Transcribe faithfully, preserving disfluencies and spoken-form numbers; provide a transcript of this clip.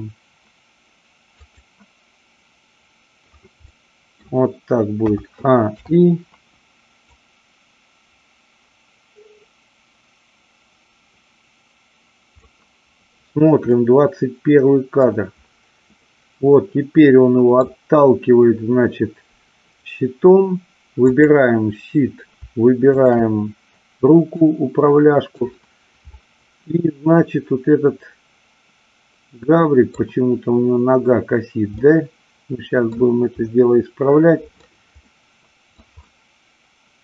Вот так будет А И. Смотрим двадцать первый кадр. Вот теперь он его отталкивает, значит, щитом. Выбираем щит, выбираем руку, управляшку. И значит вот этот гаврик, почему-то у него нога косит, да? Мы сейчас будем это дело исправлять.